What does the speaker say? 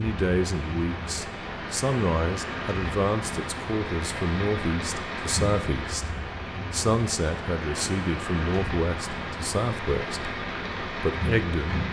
many days and weeks, sunrise had advanced its quarters from northeast to southeast. Sunset had receded from northwest to southwest. But Egdon